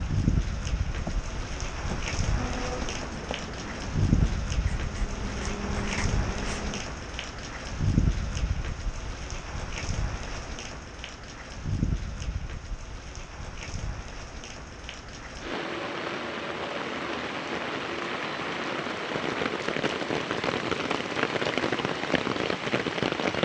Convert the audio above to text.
(no speech)